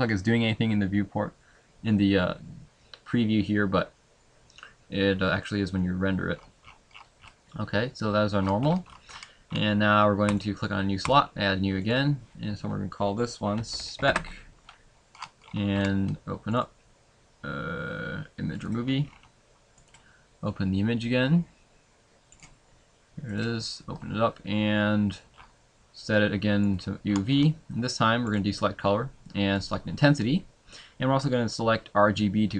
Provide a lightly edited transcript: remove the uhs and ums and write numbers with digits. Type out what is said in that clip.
like it's doing anything in the viewport in the preview here, but it actually is when you render it. Okay, so that is our normal, and now we're going to click on a new slot, add new again, and so we're going to call this one spec, and open up image or movie, open the image again, here it is, open it up, and set it again to UV, and this time we're going to deselect color and select intensity, and we're also going to select RGB to